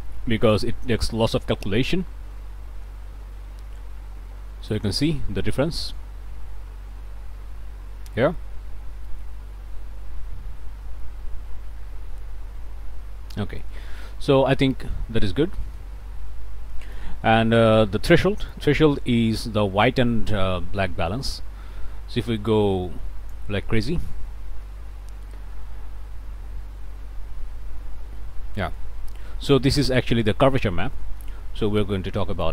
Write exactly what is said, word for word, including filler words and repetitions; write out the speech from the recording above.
because it takes lots of calculation. So you can see the difference here. Okay, so I think that is good. And uh, the threshold threshold is the white and uh, black balance. So if we go like crazy, yeah, so this is actually the curvature map, so we're going to talk about